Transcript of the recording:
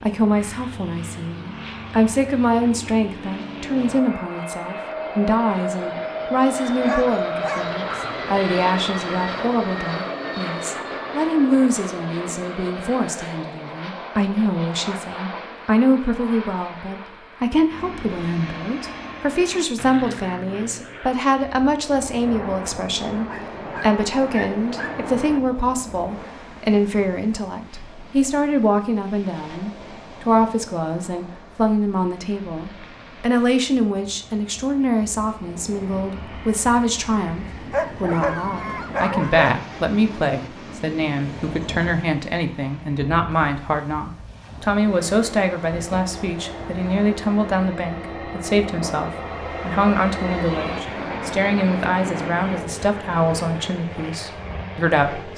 I kill myself when I see you. I'm sick of my own strength that turns in upon itself, and dies, and rises newborn like a phoenix, out of the ashes of that horrible death. Yes, let him lose his own instead of being forced to hand it over. I know, she said. I know perfectly well, but I can't help the way I'm built. Her features resembled Fanny's, but had a much less amiable expression, and betokened, if the thing were possible, an inferior intellect. He started walking up and down, tore off his gloves, and flung them on the table, an elation in which an extraordinary softness mingled with savage triumph were not allowed. I can bat, let me play, said Nan, who could turn her hand to anything and did not mind hard knock. Tommy was so staggered by this last speech that he nearly tumbled down the bank, but saved himself, and hung onto the window ledge, staring in with eyes as round as the stuffed owls on a chimney-piece. He heard out,